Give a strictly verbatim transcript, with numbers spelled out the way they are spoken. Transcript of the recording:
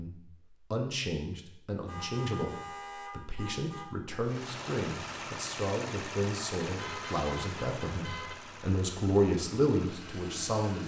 unchanged and unchangeable, the patient, returning spring that starred the thin-soiled flowers of Bethlehem, and those glorious lilies to which Solomon